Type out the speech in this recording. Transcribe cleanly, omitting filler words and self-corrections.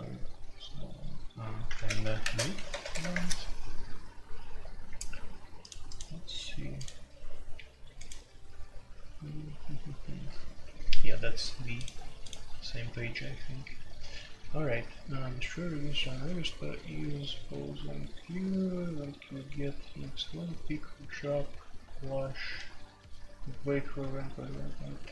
And let's see. Yeah, that's the same page, I think. Alright, sure, use on notice, but use pose on Q get next one, pick, drop, flush, wait for event,